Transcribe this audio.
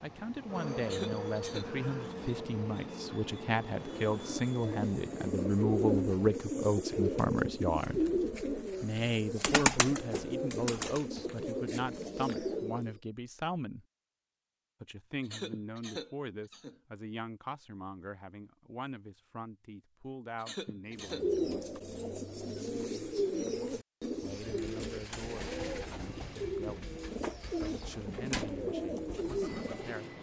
I counted one day no less than 350 mice which a cat had killed single-handed at the removal of a rick of oats in the farmer's yard. Nay, the poor brute has eaten all his oats, but he could not stomach one of Gibby's salmon. Such a thing has been known before this, as a young costermonger having one of his front teeth pulled out to enable him to